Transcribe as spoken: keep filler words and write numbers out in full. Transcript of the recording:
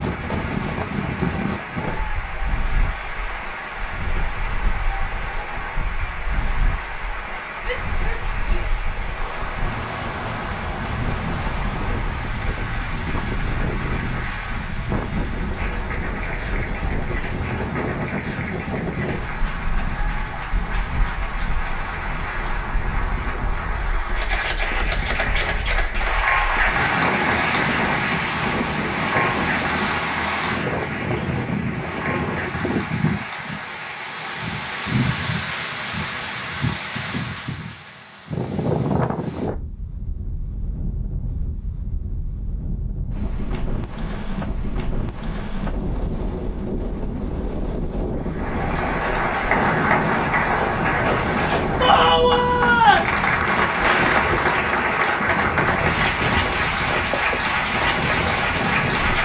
(no speech)